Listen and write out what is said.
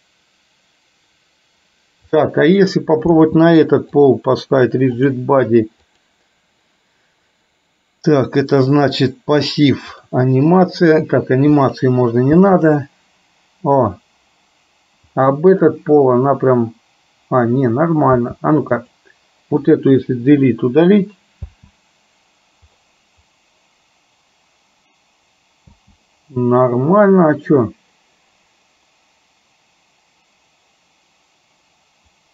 Так, а если попробовать на этот пол поставить Rigid Body? Так, это значит пассив анимация. Так, анимации можно не надо. О, об этот пол она прям... А, не, нормально. А ну-ка, вот эту если Delete удалить. Нормально, а что?